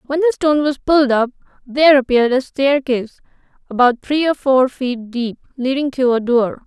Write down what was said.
When the stone was pulled up, there appeared a staircase, about 3 or 4 feet deep, leading to a door.